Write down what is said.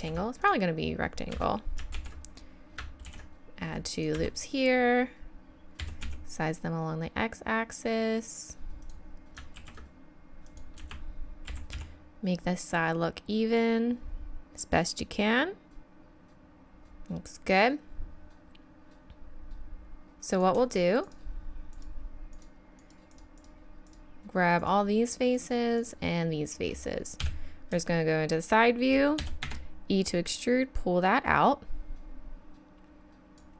rectangle. It's probably going to be rectangle. Add 2 loops here. Size them along the x-axis. Make this side look even as best you can. Looks good. So what we'll do, grab all these faces and these faces. We're just going to go into the side view, E to extrude, pull that out.